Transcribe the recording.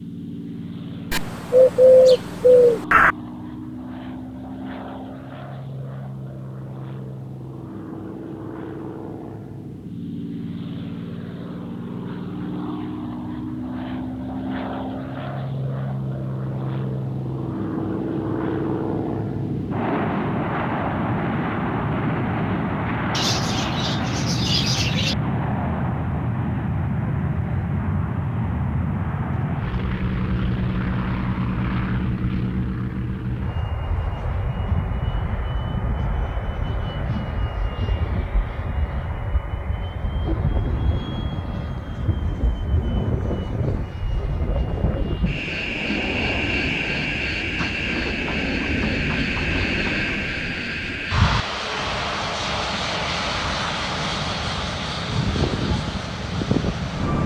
(no speech)